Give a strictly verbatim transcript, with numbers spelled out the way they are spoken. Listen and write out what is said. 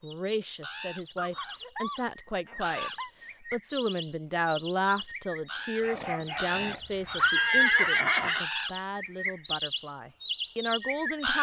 gracious!" said his wife, and sat quite quiet. But Suleiman bin Daoud laughed till the tears ran down his face at the impudence of the bad little butterfly. In our golden